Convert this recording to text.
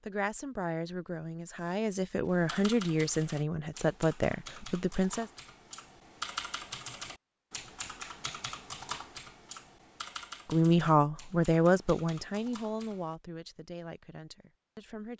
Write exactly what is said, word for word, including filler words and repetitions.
The grass and briars were growing as high as if it were a hundred years since anyone had set foot there. Would the princess... gloomy hall, where there was but one tiny hole in the wall through which the daylight could enter. From her